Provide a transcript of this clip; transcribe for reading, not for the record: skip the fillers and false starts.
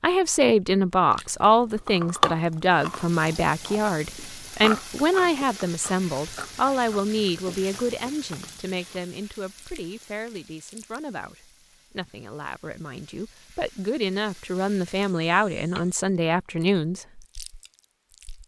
I have saved in a box all the things that I have dug from my backyard, and when I have them assembled, all I will need will be a good engine to make them into a fairly decent runabout. Nothing elaborate, mind you, but good enough to run the family out in on Sunday afternoons.